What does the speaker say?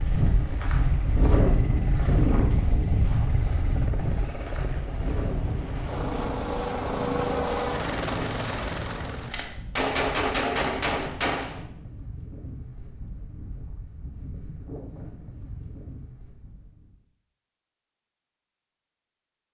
(no speech)